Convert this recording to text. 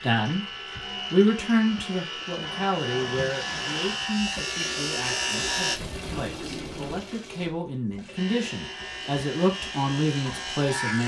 Then, we return to the locality where the 1863 accident took place. The electric cable in mint condition, as it looked on leaving its place of